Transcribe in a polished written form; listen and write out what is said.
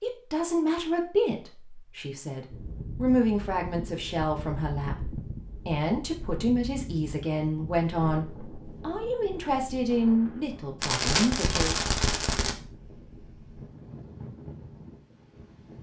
"It doesn't matter a bit," she said, removing fragments of shell from her lap, and to put him at his ease again, went on, "Are you interested in little problems at all?"